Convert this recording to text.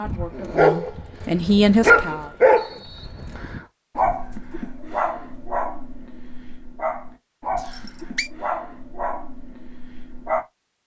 God worked a will, and he and his pal.